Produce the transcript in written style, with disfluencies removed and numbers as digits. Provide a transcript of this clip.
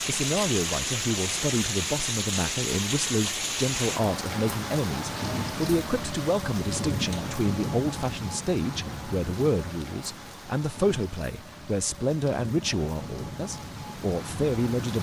The scenario writer who will study to the bottom of the matter in Whistler's gentle art of making enemies will be equipped to welcome the distinction between the old-fashioned stage, where the word rules, and the photoplay, where splendour and ritual are orders, or fairy legend